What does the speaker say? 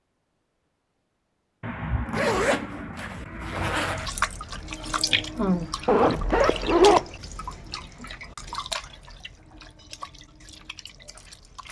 (no speech)